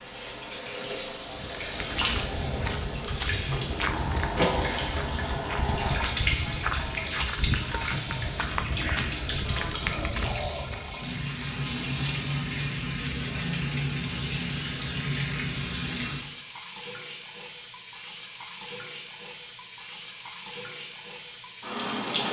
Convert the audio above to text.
(no speech)